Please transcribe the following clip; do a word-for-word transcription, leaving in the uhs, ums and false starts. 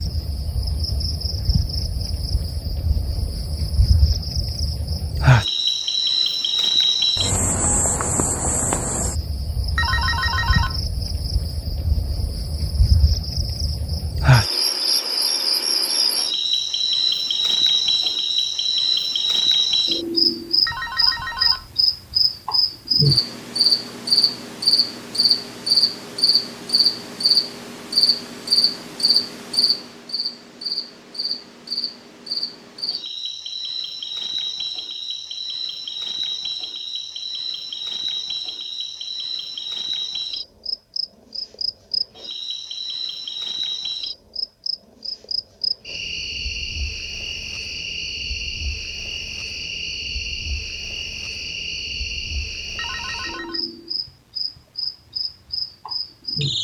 (no speech)